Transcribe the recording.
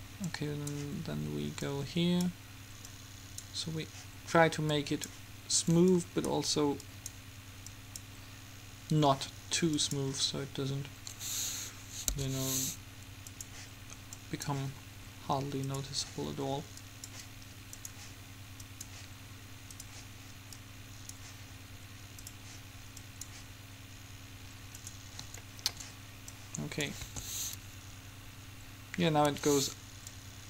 Okay, then we go here. So we try to make it smooth, but also not too smooth, so it doesn't, you know, become hardly noticeable at all. Okay. Yeah, now it goes